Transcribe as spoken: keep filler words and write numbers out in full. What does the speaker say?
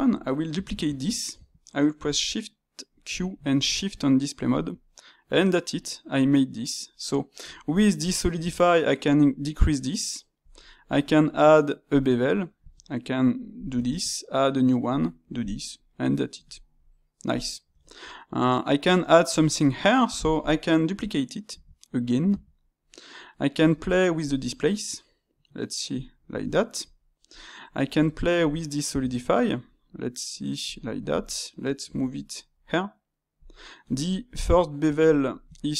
I will duplicate this, I will press Shift Q and Shift on display mode, and that's it, I made this. So with this solidify I can decrease this, I can add a bevel, I can do this, add a new one, do this, and that's it. Nice. Uh, I can add something here, so I can duplicate it again. I can play with the displays, let's see, like that. I can play with this solidify, let's see, like that. Let's move it here. The first bevel is